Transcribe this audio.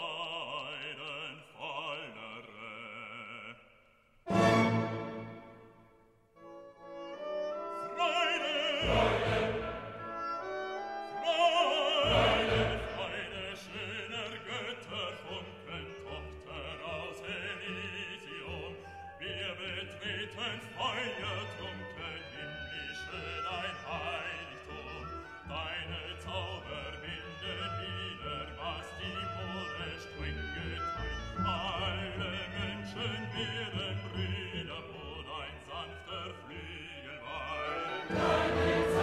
Brüder, wo dein sanfter Flügel weilt.